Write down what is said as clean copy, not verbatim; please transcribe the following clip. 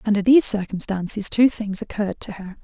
Under these circumstances, two things occurred to her.